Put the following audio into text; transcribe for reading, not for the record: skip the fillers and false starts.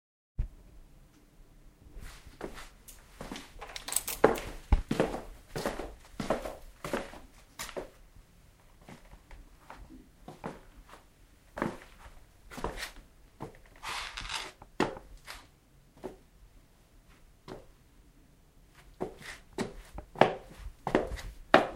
(no speech)